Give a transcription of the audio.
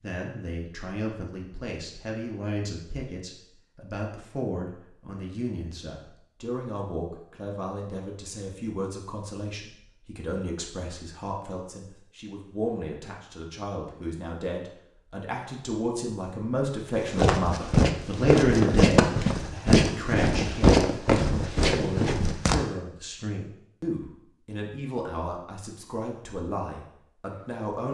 Then they triumphantly placed heavy lines of pickets about the ford on the Union side. During our walk, Clerval endeavoured to say a few words of consolation. He could only express his heartfelt sympathy. She was warmly attached to the child, who is now dead, and acted towards him like a most affectionate mother. But later in the day, a heavy crash came over the corner of the stream. In an evil hour I subscribed to a lie, and now only